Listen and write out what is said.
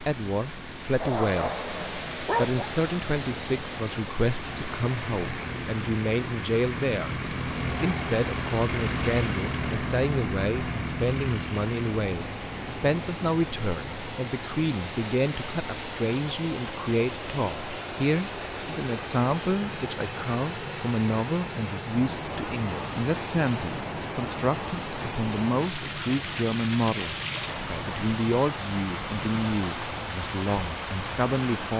Edward fled to Wales, but in 1326 was requested to come home, and remained in jail there, instead of causing a scandal by staying away and spending his money in Wales. Spencer's now returned, and the queen began to cut up strangely and create talk. Here is an example which I culled from a novel and reduced to English. That sentence is constructed upon the most Greek German model. Between the old views and the new, it was long and stubbornly fought